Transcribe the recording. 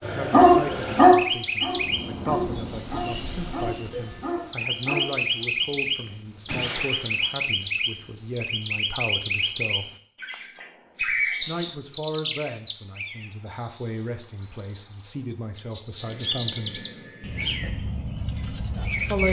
I felt that as I could not sympathize with him, I had no right to withhold from him the small portion of happiness which was yet in my power to bestow. Night was far advanced when I came to the halfway resting place and seated myself beside the fountain.